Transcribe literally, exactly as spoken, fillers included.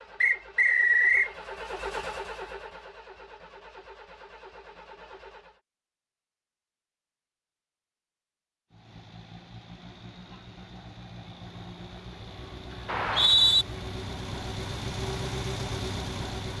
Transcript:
(no speech)